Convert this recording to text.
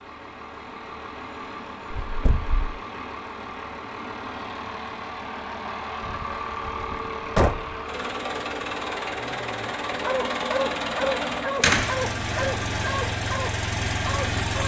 (no speech)